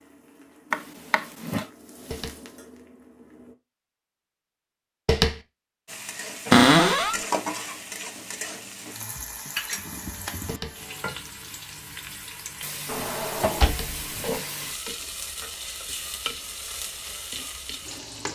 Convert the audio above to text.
(no speech)